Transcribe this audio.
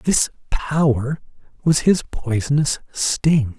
This power was his poisonous sting.